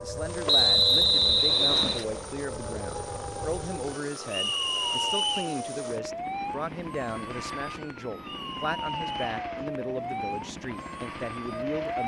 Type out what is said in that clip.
The slender lad lifted the big mountain boy clear of the ground, hurled him over his head, and still clinging to the wrist, brought him down with a smashing jolt, flat on his back in the middle of the village street, and that he would wield a